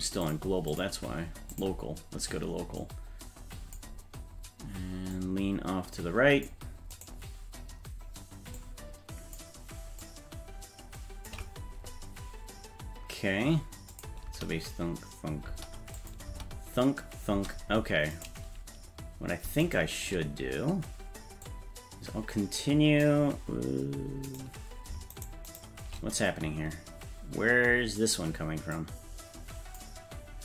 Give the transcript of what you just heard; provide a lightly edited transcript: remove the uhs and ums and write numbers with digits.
Still on global, that's why. Local. Let's go to local. And lean off to the right. Okay. So base thunk, thunk. Thunk, thunk. Okay. What I think I should do is I'll continue. What's happening here? Where's this one coming from?